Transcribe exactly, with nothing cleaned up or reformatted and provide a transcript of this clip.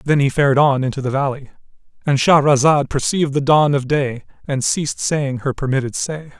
Then he fared on into the valley. And Shahrazad perceived the dawn of day, and ceased saying her permitted say.